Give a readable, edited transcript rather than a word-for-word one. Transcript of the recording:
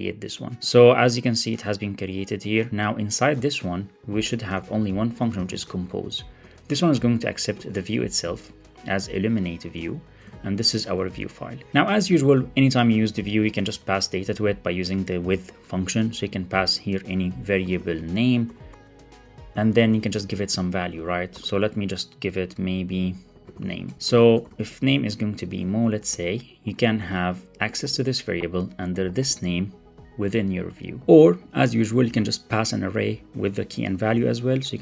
this one. So as you can see, it has been created here. Now inside this one, we should have only one function, which is compose. This one is going to accept the view itself as illuminate view, and this is our view file. Now, as usual, anytime you use the view, you can just pass data to it by using the with function. So you can pass here any variable name, and then you can just give it some value, right? So let me just give it maybe name. So if name is going to be Mo, let's say, you can have access to this variable under this name within your view. Or as usual, you can just pass an array with the key and value as well. So you